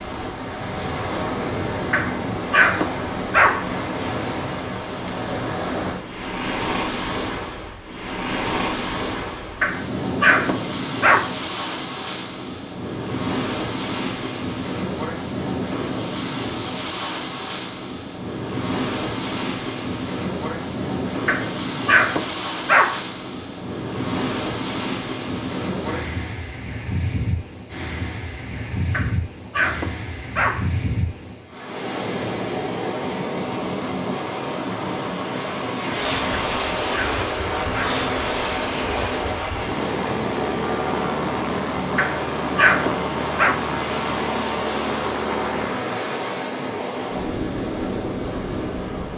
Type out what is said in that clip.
(no speech)